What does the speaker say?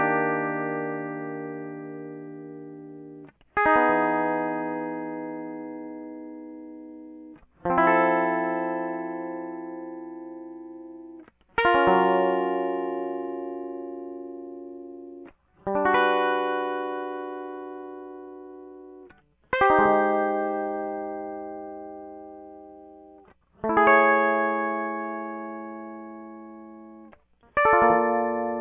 (no speech)